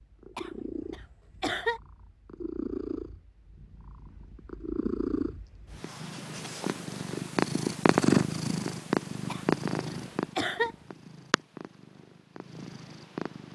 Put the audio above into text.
(no speech)